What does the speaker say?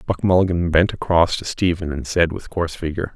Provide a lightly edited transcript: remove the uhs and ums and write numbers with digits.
Buck Mulligan bent across to Stephen and said with coarse vigor,